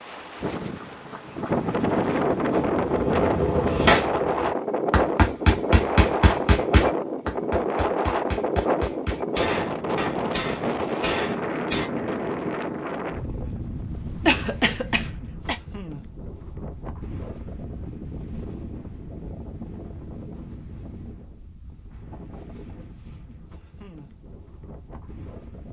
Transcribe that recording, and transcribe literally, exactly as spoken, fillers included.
Hmm.